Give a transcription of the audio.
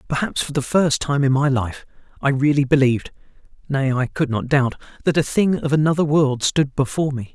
Perhaps for the first time in my life, I really believed, nay, I could not doubt, that a thing of another world stood before me.